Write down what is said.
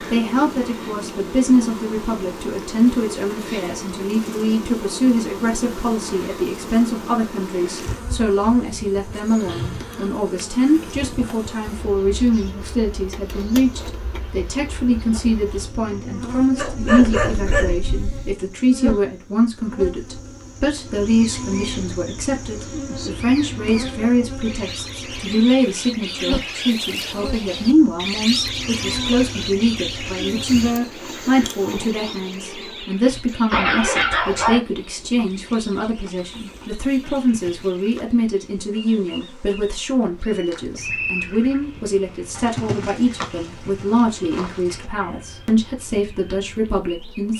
They held that it was the business of the Republic to attend to its own affairs and to leave Louis to pursue his aggressive policy at the expense of other countries, so long as he left them alone. On August 10, just before time for resuming hostilities had been reached, they tactfully conceded this point and promised immediate evacuation if the treaty were at once concluded. But though these conditions were accepted, the French raised various pretexts to delay the signature of the treaty, hoping that meanwhile Mons, which was closely beleaguered by Luxembourg, might fall into their hands, and thus become an asset which they could exchange for some other possession. The 3 provinces were readmitted into the Union, but with shorn privileges, and William was elected stadtholder by each of them, with largely increased powers. The French had saved the Dutch Republic in